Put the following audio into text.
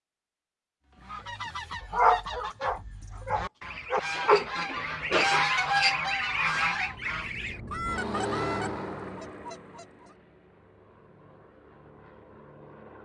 (no speech)